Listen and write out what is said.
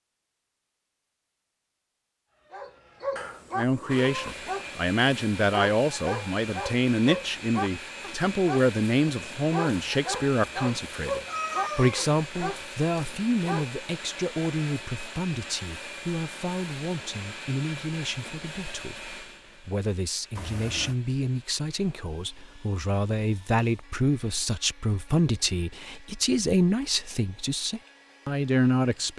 My own creation. I imagined that I also might obtain a niche in the temple where the names of Homer and Shakespeare are consecrated. For example, there are few men of extraordinary profundity who are found wanting in an inclination for the bottle. Whether this inclination be an exciting cause, or rather a valid proof of such profundity, it is a nice thing to say. I dare not expect